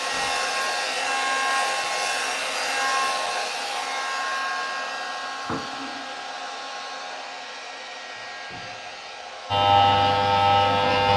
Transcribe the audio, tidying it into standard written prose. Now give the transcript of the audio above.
(no speech)